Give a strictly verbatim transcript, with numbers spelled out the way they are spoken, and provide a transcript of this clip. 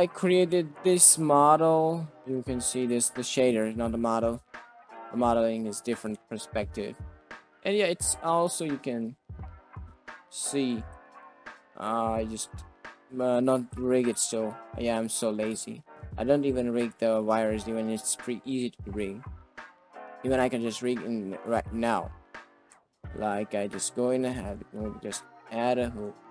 I created this model. You can see this, the shader, not the model. The modeling is different perspective. And yeah, it's also, you can see, uh, I just uh, not rig it, so yeah, I'm so lazy. I don't even rig the wires, even it's pretty easy to rig. Even I can just rig in right now. Like I just go in and have just add a hook.